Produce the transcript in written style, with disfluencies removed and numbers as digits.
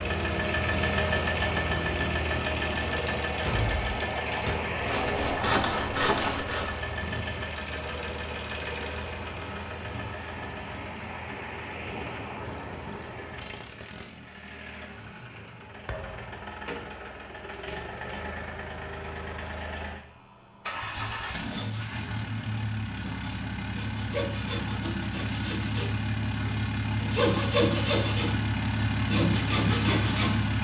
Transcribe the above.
(no speech)